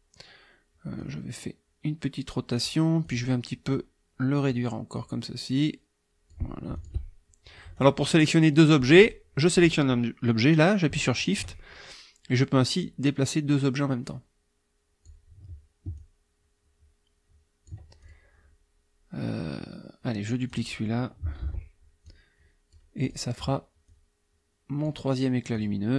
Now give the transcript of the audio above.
Je vais faire une petite rotation, puis je vais un petit peu le réduire encore comme ceci. Voilà. Alors pour sélectionner deux objets, je sélectionne l'objet là, j'appuie sur Shift, et je peux ainsi déplacer deux objets en même temps. Allez, je duplique celui-là, et ça fera mon troisième éclat lumineux.